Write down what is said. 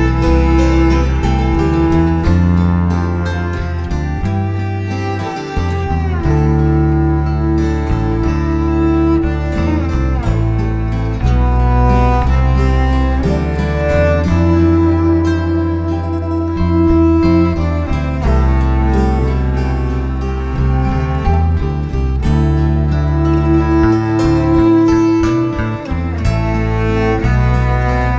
(no speech)